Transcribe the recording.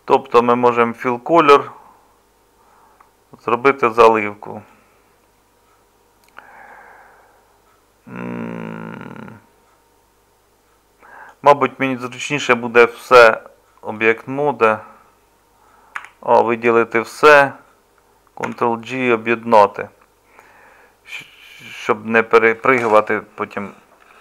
Тобто ми можемо fill color зробити заливку. Мабуть, мені зручніше буде все об'єкт моде. Виділити все. Ctrl-G об'єднати. Щоб не перепригувати потім